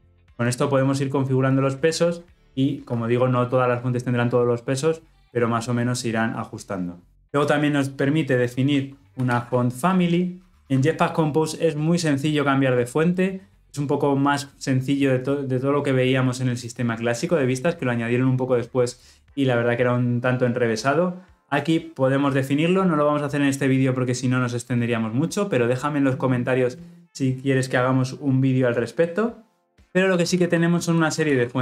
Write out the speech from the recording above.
Con esto podemos ir configurando los pesos y, como digo, no todas las fuentes tendrán todos los pesos, pero más o menos se irán ajustando. Luego también nos permite definir una font family. En Jetpack Compose es muy sencillo cambiar de fuente. Es un poco más sencillo de todo lo que veíamos en el sistema clásico de vistas, que lo añadieron un poco después y la verdad que era un tanto enrevesado. Aquí podemos definirlo, no lo vamos a hacer en este vídeo porque si no nos extenderíamos mucho, pero déjame en los comentarios si quieres que hagamos un vídeo al respecto. Pero lo que sí que tenemos son una serie de fuentes